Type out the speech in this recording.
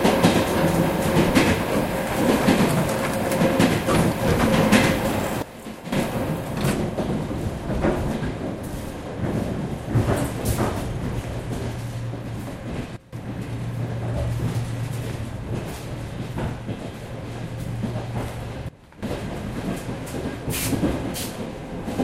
(no speech)